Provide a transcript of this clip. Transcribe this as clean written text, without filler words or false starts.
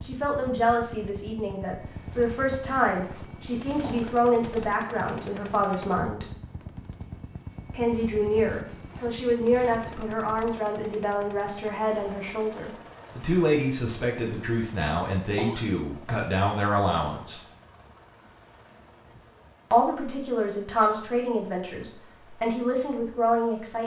She felt no jealousy this evening that, for the first time, she seemed to be thrown into the background in her father's mind. Pansy drew nearer, till she was near enough to put her arms round Isabelle and rest her head on her shoulder. The two ladies suspected the truth now, and they, too, cut down their allowance. All the particulars of Tom's trading adventures, and he listened with growing excitement.